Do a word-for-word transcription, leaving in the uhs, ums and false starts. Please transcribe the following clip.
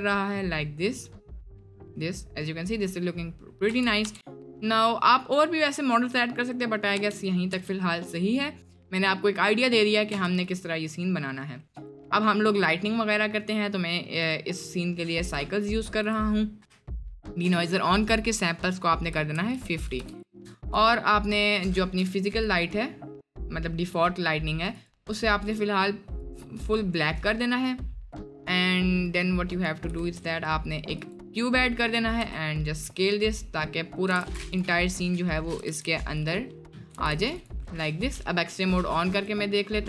रहा है like this this as you can see this is looking pretty nice. Now आप और भी वैसे मॉडल्स ऐड कर सकते हैं बट आई गेस यहीं तक फिलहाल सही है। मैंने आपको एक आइडिया दे दिया कि हमने किस तरह ये सीन बनाना है। अब हम लोग लाइटनिंग वगैरह करते हैं, तो मैं इस सीन के लिए साइकिल्स यूज़ कर रहा हूँ। डिनॉइज़र ऑन करके सैम्पल्स को आपने कर देना है फिफ्टी, और आपने जो अपनी फ़िज़िकल लाइट है मतलब डिफ़ॉल्ट लाइटनिंग है उसे आपने फ़िलहाल फुल ब्लैक कर देना है। And then what you have to do is that आपने एक क्यूब ऐड कर देना है एंड जस्ट स्केल दिस, ताकि पूरा इंटायर सीन जो है वो इसके अंदर आ जाए लाइक दिस। अब एक्सट्रीम मोड ऑन करके मैं देख लेता